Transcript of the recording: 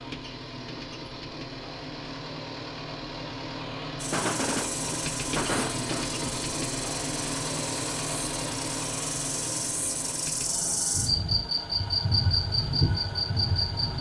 (no speech)